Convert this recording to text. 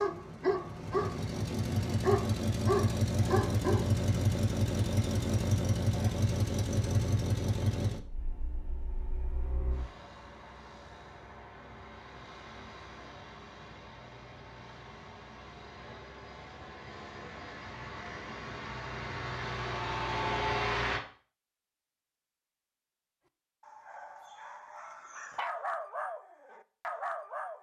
(no speech)